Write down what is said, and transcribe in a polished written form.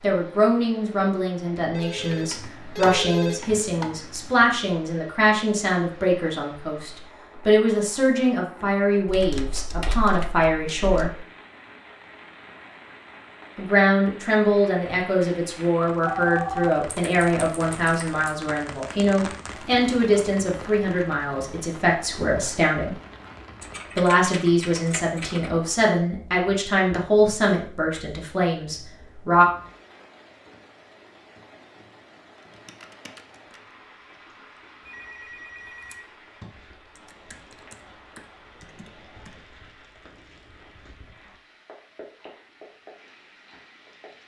There were groanings, rumblings, and detonations, rushings, hissings, splashings, and the crashing sound of breakers on the coast. But it was the surging of fiery waves upon a fiery shore. The ground trembled, and the echoes of its roar were heard throughout an area of 1,000 miles around the volcano, and to a distance of 300 miles, its effects were astounding. The last of these was in 1707, at which time the whole summit burst into flames. Rock